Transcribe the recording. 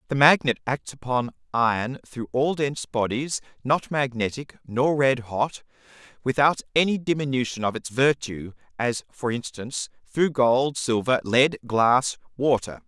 The magnet acts upon iron through all dense bodies, not magnetic nor red-hot, without any diminution of its virtue, as, for instance, through gold, silver, lead, glass, water.